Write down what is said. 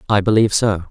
I believe so.